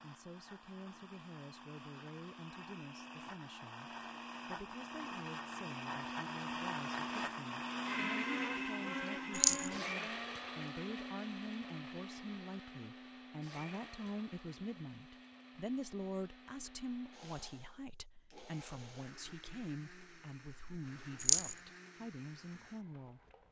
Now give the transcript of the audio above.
And so Sir Kay and Sir Gaheris rode their way unto Dinas the Seneschal, for because they heard say that he loved well Sir Tristram, the master of Kay's nephew Sir Andred, and bade arm him and horse him lightly, and by that time it was midnight. Then this lord asked him what he hight, and from whence he came, and with whom he dwelt. Tidings in Cornwall.